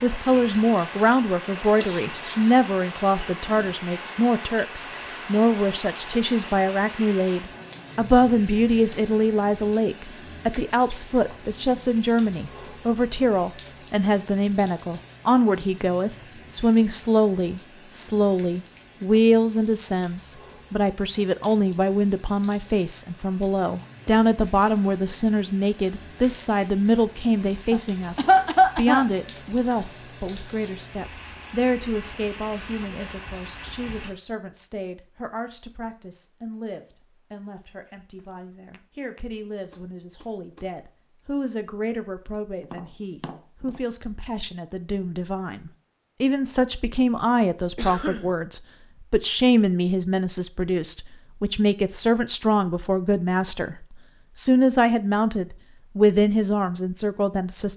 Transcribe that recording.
with colors more, groundwork or broidery, never in cloth did Tartars make, nor Turks, nor were such tissues by Arachne laid. Above in beauteous Italy lies a lake, at the Alps' foot that shuts in Germany, over Tyrol, and has the name Benacle. Onward he goeth, swimming slowly, slowly, wheels and descends, but I perceive it only by wind upon my face and from below. Down at the bottom were the sinners naked, this side the middle came they facing us, beyond it, with us, but with greater steps. There to escape all human intercourse, she with her servants stayed, her arts to practice, and lived, and left her empty body there. Here pity lives when it is wholly dead. Who is a greater reprobate than he, who feels compassion at the doom divine? Even such became I at those proffered words, but shame in me his menaces produced, which maketh servant strong before good master. Soon as I had mounted, within his arms encircled and assisted